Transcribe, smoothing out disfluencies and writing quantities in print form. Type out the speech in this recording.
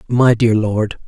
My dear Lord,